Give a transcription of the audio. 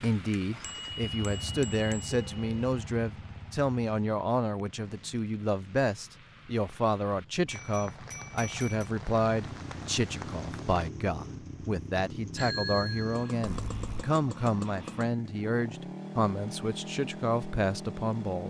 Indeed, if you had stood there and said to me, Nozdrev, tell me on your honor which of the two you love best, your father or Chichikov, I should have replied, Chichikov, by God. With that, he tackled our hero again. Come, come, my friend, he urged, comments which Chichikov passed upon Bald.